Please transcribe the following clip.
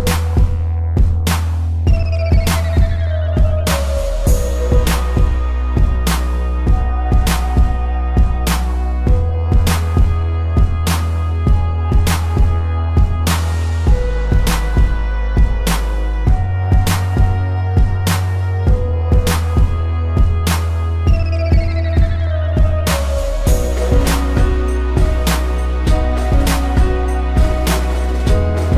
(no speech)